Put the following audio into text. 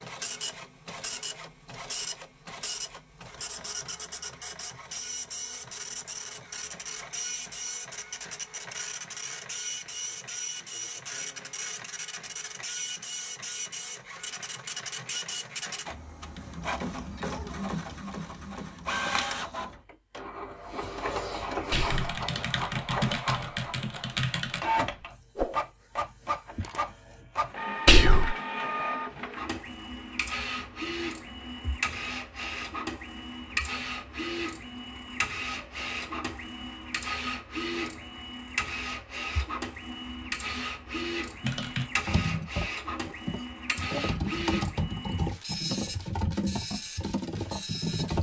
(no speech)